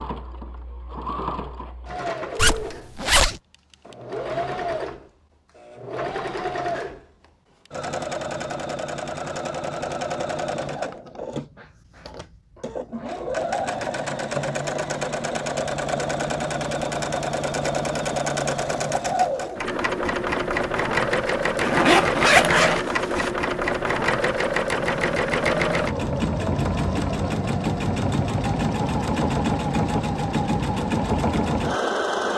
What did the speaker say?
(no speech)